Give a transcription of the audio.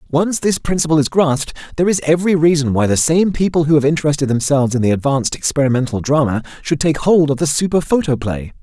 Once this principle is grasped, there is every reason why the same people who have interested themselves in the advanced experimental drama should take hold of the super photoplay.